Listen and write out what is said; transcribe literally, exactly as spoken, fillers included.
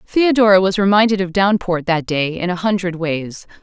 Theodora was reminded of Downport that day in a hundred ways.